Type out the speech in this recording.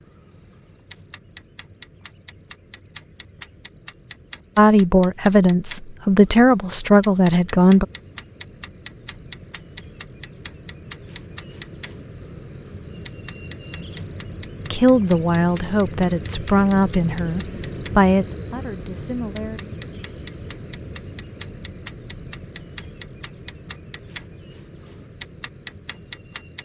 The body bore evidence of the terrible struggle that had gone before. Killed the wild hope that had sprung up in her by its utter dissimilarity.